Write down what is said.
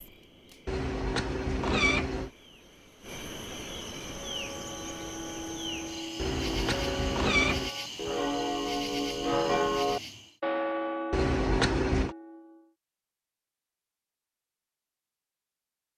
(no speech)